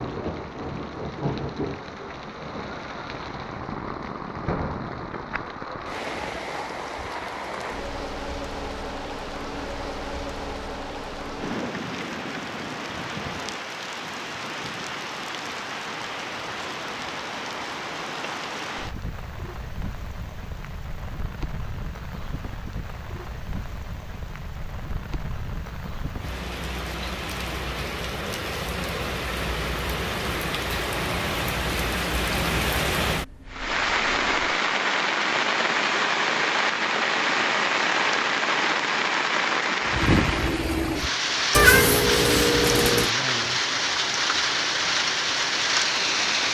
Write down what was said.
(no speech)